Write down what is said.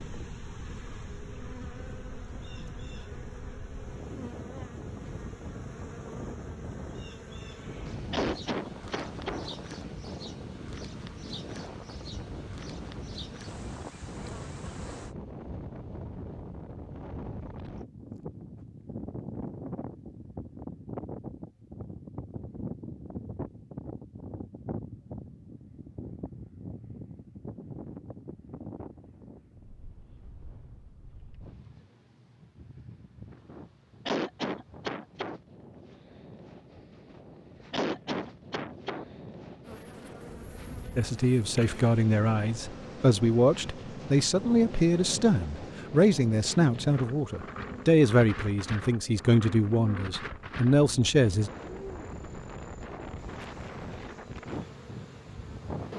Necessity of safeguarding their eyes. As we watched, they suddenly appeared astern, raising their snouts out of water. Day is very pleased and thinks he's going to do wonders, and Nelson shares his